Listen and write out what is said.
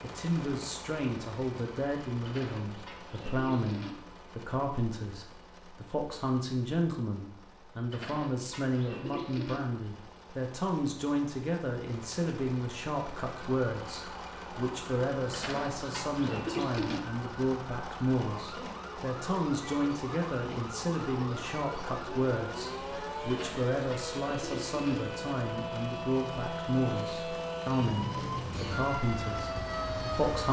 The timbers strain to hold the dead in the living, the ploughmen, the carpenters, the fox-hunting gentlemen, and the farmers smelling of mutton brandy. Their tongues join together in syllabing the sharp-cut words, which forever slice asunder time and the broad-backed moors. Their tongues join together in syllabing the sharp-cut words, which forever slice asunder time and the broad-backed moors. Ploughmen, the carpenters, fox